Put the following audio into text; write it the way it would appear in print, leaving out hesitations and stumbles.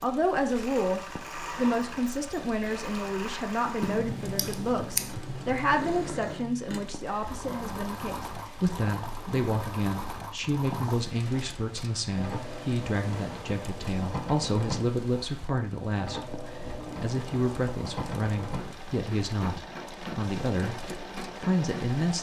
Although, as a rule, the most consistent winners in the leash have not been noted for their good looks, there have been exceptions in which the opposite has been the case. With that, they walk again, she making those angry spurts in the sand, he dragging that dejected tail. Also, his livid lips are parted at last, as if he were breathless with running, yet he is not. On the other, finds it immensely